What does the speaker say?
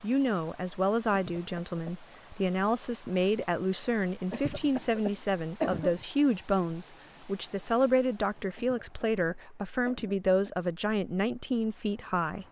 You know, as well as I do, gentlemen, the analysis made at Lucerne in 1577 of those huge bones, which the celebrated Dr. Felix Plater affirmed to be those of a giant 19 feet high.